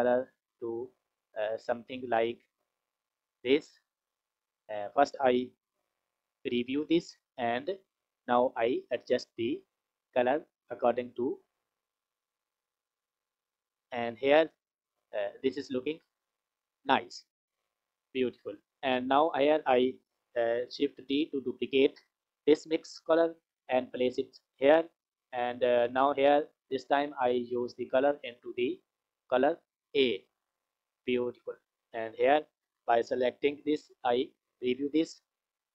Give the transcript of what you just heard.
to something like this. First I preview this, and now I adjust the color according to, and here this is looking nice, beautiful. And now here I shift D to duplicate this mix color and place it here. And now here this time I use the color into the color A, beautiful. And here by selecting this I preview this,